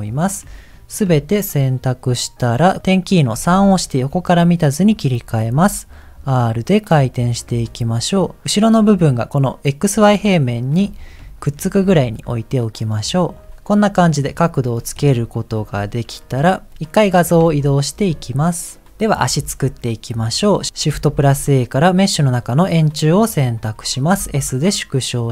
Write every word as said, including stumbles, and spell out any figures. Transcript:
います。すべて選択したら、点キーのさんを押して横から見た図に切り替えます。アール で回転していきましょう。後ろの部分がこの エックスワイ 平面にくっつくぐらいに置いておきましょう。こんな感じで角度をつけることができたら、一回画像を移動していきます。では足作っていきましょう。シフトプラス A からメッシュの中の円柱を選択します。S で縮小